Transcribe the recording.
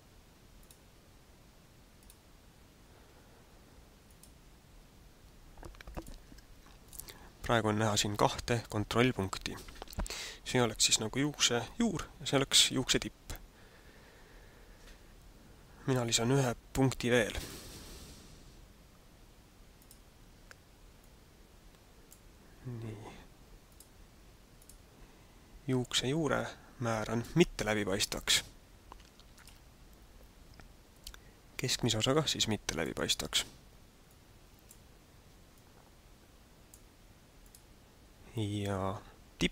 Praegu on näha siin 2 kontrollpunkti. See oleks siis nagu juukse juur ja see oleks juukse tipp. Mina lisan 1 punkti veel. Nii. Juukse juure määran mitte läbipaistvaks. Keskmise osaga siis mitte läbipaistvaks. Ja